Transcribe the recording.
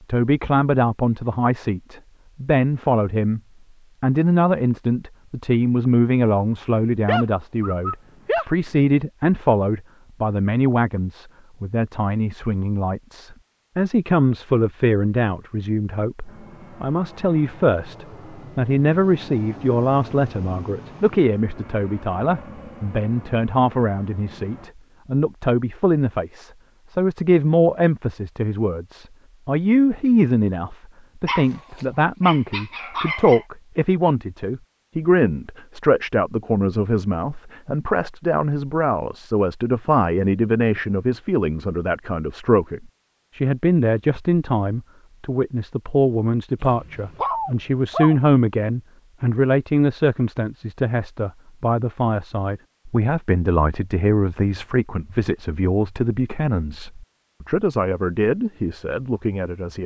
Toby clambered up onto the high seat. Ben followed him, and in another instant the team was moving along slowly down the dusty road, preceded and followed by the many wagons with their tiny swinging lights. "As he comes full of fear and doubt," resumed Hope, "I must tell you first that he never received your last letter, Margaret." "Look here, Mr Toby Tyler." Ben turned half round in his seat and looked Toby full in the face, so as to give more emphasis to his words. "Are you heathen enough to think that monkey could talk if he wanted to?" He grinned, stretched out the corners of his mouth, and pressed down his brows so as to defy any divination of his feelings under that kind of stroking. She had been there just in time to witness the poor woman's departure, and she was soon home again and relating the circumstances to Hester by the fireside. "We have been delighted to hear of these frequent visits of yours to the Buchanans." "As I ever did," he said, looking at it as he